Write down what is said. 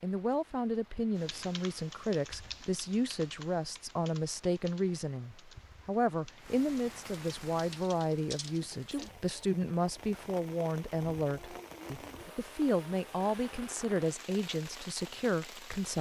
In the well-founded opinion of some recent critics, this usage rests on a mistaken reasoning. However, in the midst of this wide variety of usage, the student must be forewarned and alert. The field may all be considered as agents to secure consumption.